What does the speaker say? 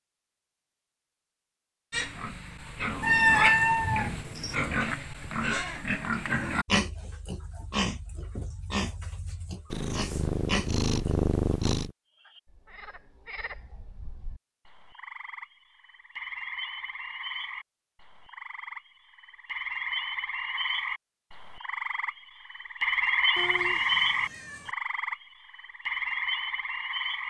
(no speech)